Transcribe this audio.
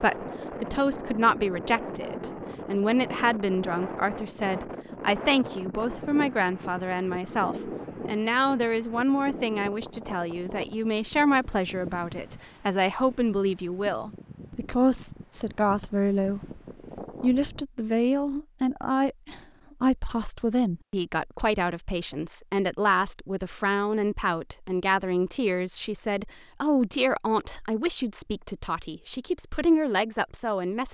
But the toast could not be rejected, and when it had been drunk, Arthur said, "I thank you both for my grandfather and myself, and now there is one more thing I wish to tell you, that you may share my pleasure about it, as I hope and believe you will." "Because," said Garth very low, "you lifted the veil, and I passed within." He got quite out of patience, and at last, with a frown and pout, and gathering tears, she said, "Oh, dear aunt, I wish you'd speak to Totty. She keeps putting her legs up so and messing